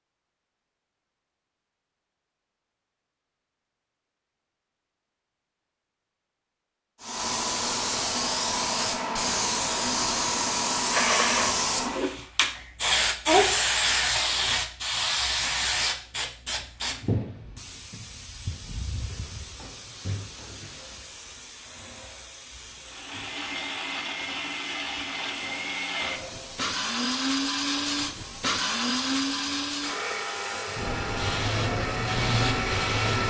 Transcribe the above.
(no speech)